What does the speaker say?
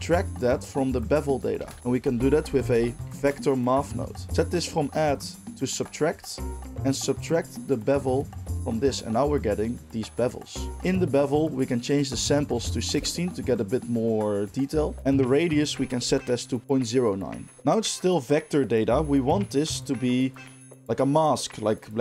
extract that from the bevel data. And we can do that with a vector math node. Set this from add to subtract and subtract the bevel from this, and now we're getting these bevels. In the bevel we can change the samples to 16 to get a bit more detail, and the radius we can set this to 0.09. Now it's still vector data. We want this to be like a mask, like